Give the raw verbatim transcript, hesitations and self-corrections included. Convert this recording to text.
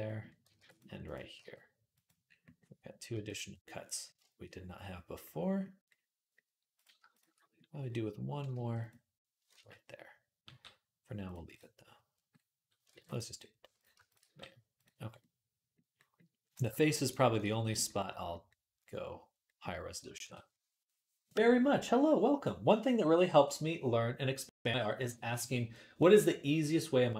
there and right here. We've got two additional cuts we did not have before. What do we do with one more right there? For now, we'll leave it though. Let's just do it. Okay. The face is probably the only spot I'll go higher resolution on. Very much. Hello, welcome. One thing that really helps me learn and expand my art is asking, what is the easiest way am I